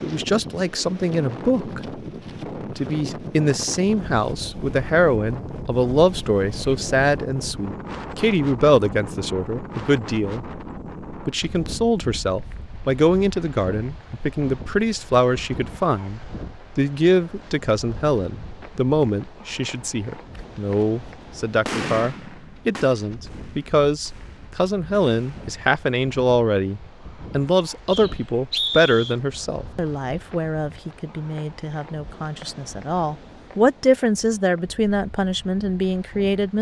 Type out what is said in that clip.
It was just like something in a book. To be in the same house with the heroine of a love story so sad and sweet. Katie rebelled against this order a good deal, but she consoled herself by going into the garden and picking the prettiest flowers she could find to give to Cousin Helen the moment she should see her. "No," said Dr. Carr, "it doesn't, because Cousin Helen is half an angel already, and loves other people better than herself." Her life, whereof he could be made to have no consciousness at all. What difference is there between that punishment and being created